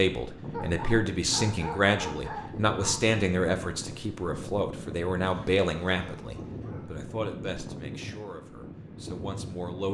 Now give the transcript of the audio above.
disabled and appeared to be sinking gradually, notwithstanding their efforts to keep her afloat, for they were now bailing rapidly. But I thought it best to make sure of her, so once more loaded